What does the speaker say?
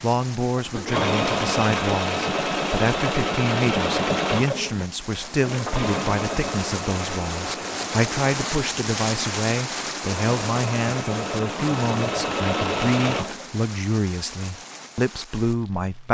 Long bores were driven into the side walls, but after 15 meters, the instruments were still impeded by the thickness of those walls. I tried to push the device away. They held my hand, and for a few moments I could breathe luxuriously. Lips blue, my